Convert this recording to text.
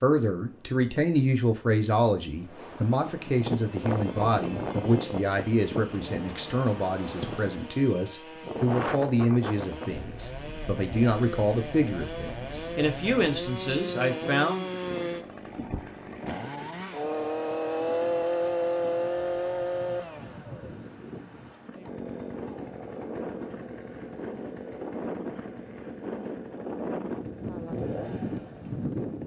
Further, to retain the usual phraseology, the modifications of the human body, of which the ideas represent external bodies as present to us, we will call the images of things, but they do not recall the figure of things. In a few instances, I've found